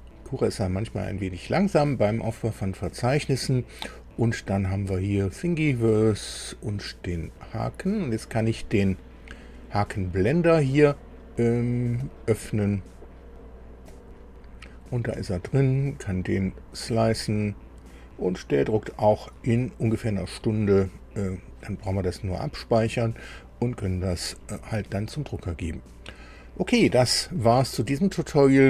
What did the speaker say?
Cura ist ja manchmal ein wenig langsam beim Aufbau von Verzeichnissen. Und dann haben wir hier Thingiverse und den Haken. Und jetzt kann ich den Hakenblender hier öffnen. Und da ist er drin, kann den slicen. Und der druckt auch in ungefähr einer Stunde. Dann brauchen wir das nur abspeichern und können das halt dann zum Drucker geben. Okay, das war's zu diesem Tutorial.